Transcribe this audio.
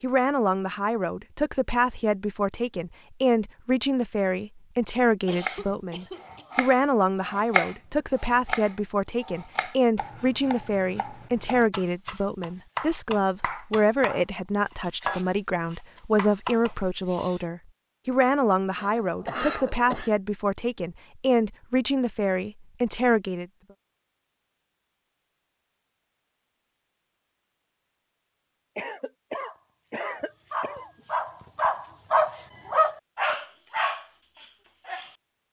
He ran along the high road, took the path he had before taken, and, reaching the ferry, interrogated the boatman. He ran along the high road, took the path he had before taken, and, reaching the ferry, interrogated the boatman. This glove, wherever it had not touched the muddy ground, was of irreproachable odor. He ran along the high road, took the path he had before taken, and, reaching the ferry, interrogated the boatman.